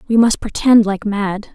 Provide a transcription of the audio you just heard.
We must pretend like mad.